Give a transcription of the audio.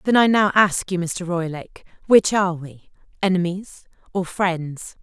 Then I now ask you, Mr. Roylake, which are we? Enemies or friends?